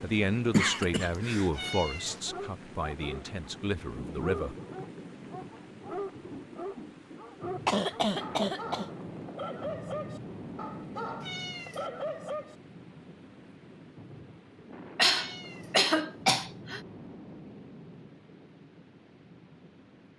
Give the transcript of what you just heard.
At the end of the straight avenue of forests cut by the intense glitter of the river.